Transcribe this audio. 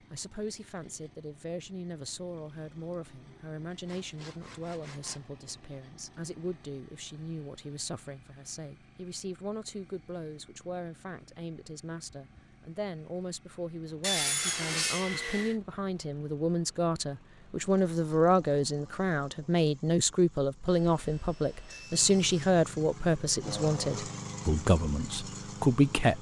I suppose he fancied that if Virginie never saw or heard more of him, her imagination wouldn't dwell on his simple disappearance, as it would do if she knew what he was suffering for her sake. He received 1 or 2 good blows, which were in fact aimed at his master, and then, almost before he was aware, he found his arms pinioned behind him with a woman's garter, which one of the viragos in the crowd had made no scruple of pulling off in public as soon as she heard for what purpose it was wanted. Governments could be kept